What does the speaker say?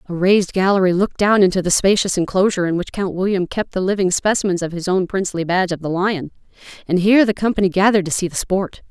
A raised gallery looked down into the spacious enclosure in which Count William kept the living specimens of his own princely badge of the lion. And here the company gathered to see the sport.